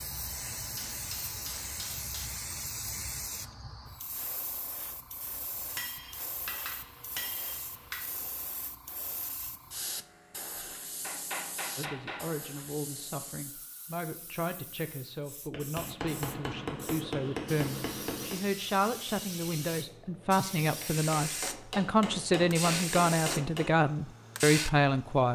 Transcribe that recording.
The origin of all this suffering. Margaret tried to check herself, but would not speak until she could do so with firmness. She heard Charlotte shutting the windows and fastening up for the night, unconscious that anyone had gone out into the garden. Very pale and quiet.